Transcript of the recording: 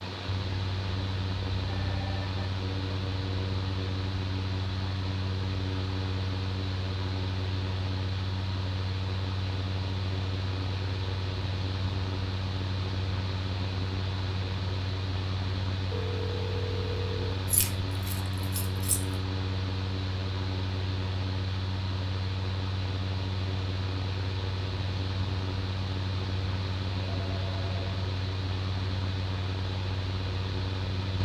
(no speech)